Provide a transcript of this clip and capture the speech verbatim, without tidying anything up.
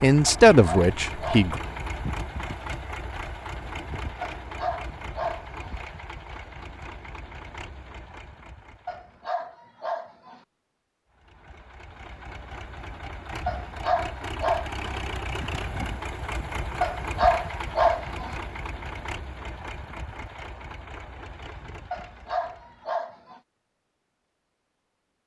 instead of which he